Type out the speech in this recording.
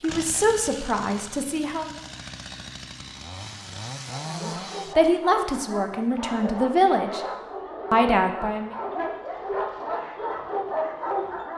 He was so surprised to see how that he left his work and returned to the village, eyed out by a